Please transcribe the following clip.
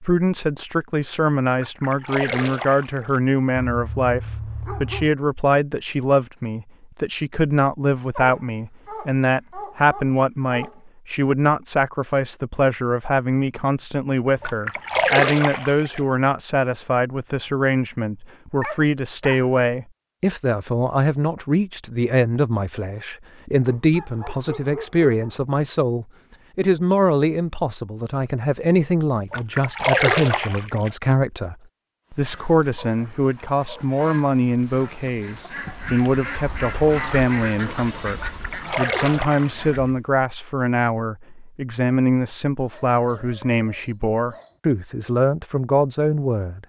Prudence had strictly sermonized Marguerite in regard to her new manner of life, but she had replied that she loved me, that she could not live without me, and that, happen what might, she would not sacrifice the pleasure of having me constantly with her, adding that those who were not satisfied with this arrangement were free to stay away. If, therefore, I have not reached the end of my flesh, in the deep and positive experience of my soul, it is morally impossible that I can have anything like a just apprehension of God's character. This courtesan, who had cost more money in bouquets than would have kept a whole family in comfort, would sometimes sit on the grass for an hour, examining the simple flower whose name she bore. Truth is learnt from God's own word.